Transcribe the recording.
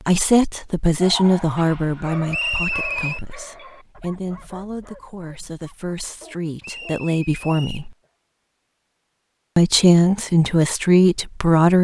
I set the position of the harbor by my pocket compass, and then followed the course of the first street that lay before me. By chance into a street broader